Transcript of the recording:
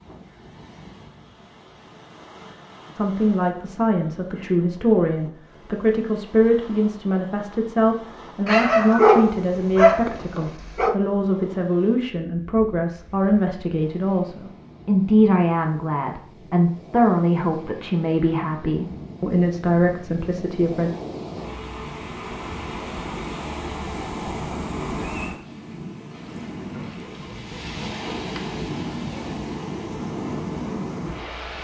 Something like the science of the true historian, the critical spirit begins to manifest itself, and life is not treated as a mere spectacle. The laws of its evolution and progress are investigated also. Indeed, I am glad, and thoroughly hope that she may be happy. In its direct simplicity of